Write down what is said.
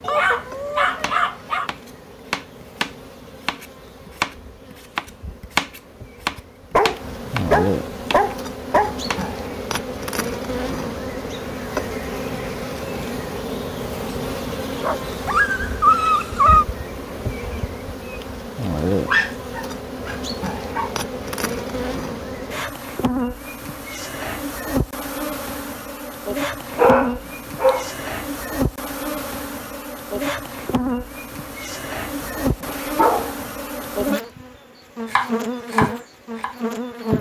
(no speech)